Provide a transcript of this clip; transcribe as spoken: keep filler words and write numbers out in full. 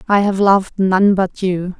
I have loved none but you.